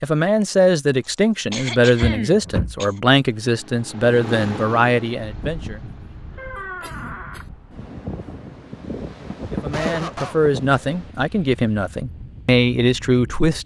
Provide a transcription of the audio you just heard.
If a man says that extinction is better than existence, or blank existence better than variety and adventure, if a man prefers nothing, I can give him nothing. It is true, twist